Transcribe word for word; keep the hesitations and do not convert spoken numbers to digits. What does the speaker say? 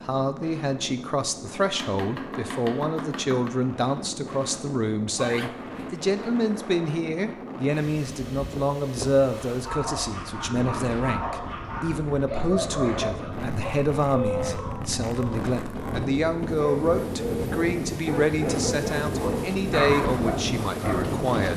Hardly had she crossed the threshold before one of the children danced across the room, saying, "The gentleman's been here." The enemies did not long observe those courtesies which men of their rank, even when opposed to each other at the head of armies, seldom neglect. And the young girl wrote, agreeing to be ready to set out on any day on which she might be required.